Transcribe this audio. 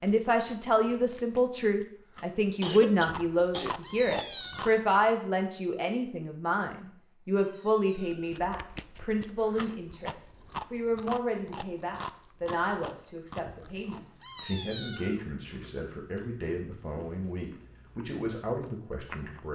And if I should tell you the simple truth, I think you would not be loath to hear it. For if I've lent you anything of mine, you have fully paid me back, principal and interest, for you were more ready to pay back than I was to accept the payment. She had engagements, she said, for every day of the following week, which it was out of the question to break.